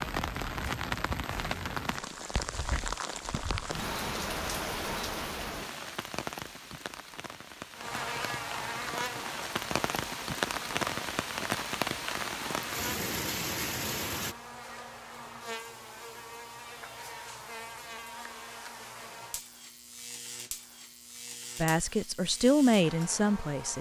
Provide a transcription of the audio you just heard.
Baskets are still made in some places.